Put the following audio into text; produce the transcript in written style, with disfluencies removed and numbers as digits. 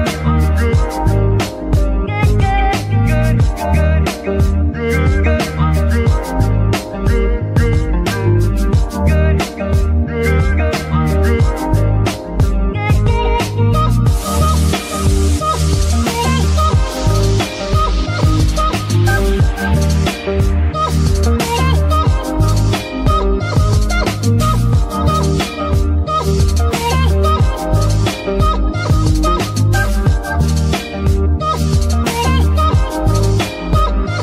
(no speech)